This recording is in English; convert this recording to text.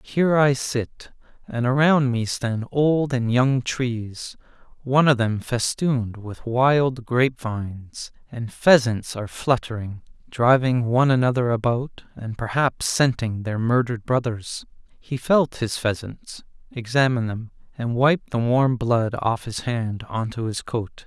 Here I sit, and around me stand old and young trees, one of them festooned with wild grapevines, and pheasants are fluttering, driving one another about, and perhaps scenting their murdered brothers. He felt his pheasants, examined them, and wiped the warm blood off his hand onto his coat.